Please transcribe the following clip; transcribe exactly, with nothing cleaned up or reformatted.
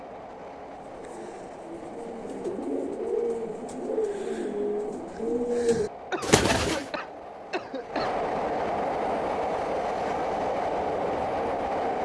(no speech)